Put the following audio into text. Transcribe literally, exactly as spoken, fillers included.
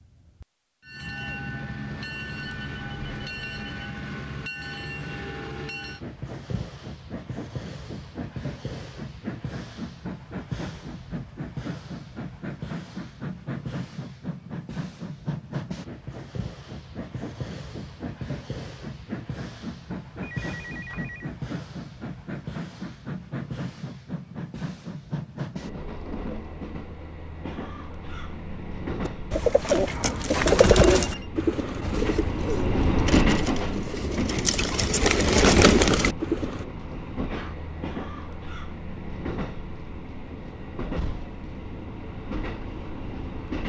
(no speech)